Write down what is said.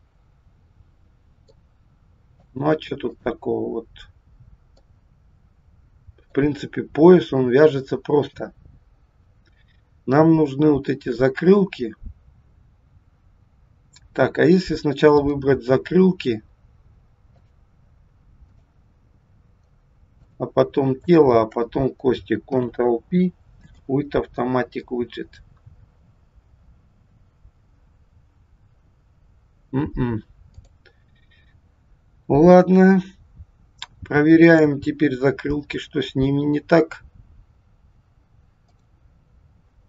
Ну а что тут такого? Вот. В принципе, пояс он вяжется просто. Нам нужны вот эти закрылки. Так, а если сначала выбрать закрылки, а потом тело, а потом кости, Ctrl-P, with Automatic Widget. Ладно. Проверяем теперь закрылки, что с ними не так.